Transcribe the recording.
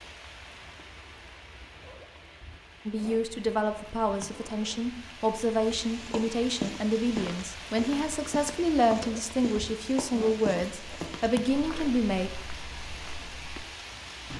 be used to develop the powers of attention, observation, imitation, and obedience. When he has successfully learned to distinguish a few single words, a beginning can be made